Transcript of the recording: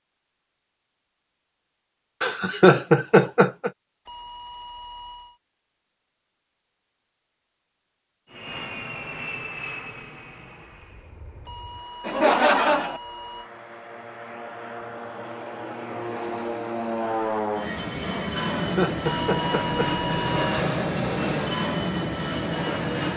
(no speech)